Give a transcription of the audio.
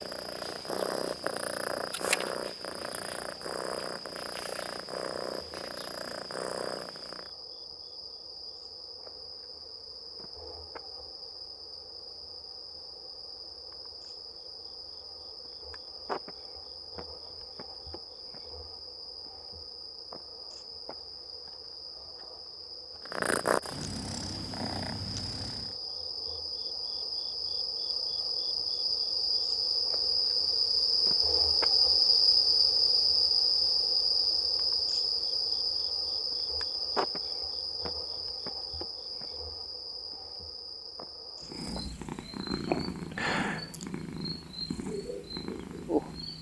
(no speech)